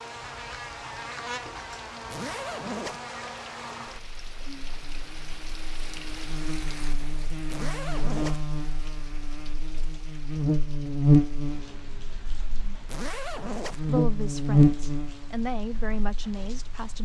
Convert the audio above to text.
Full of his friends, and they, very much amazed, passed